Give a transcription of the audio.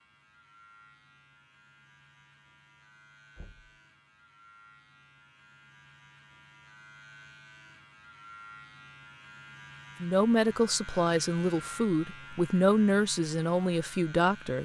No medical supplies and little food, with no nurses and only a few doctors.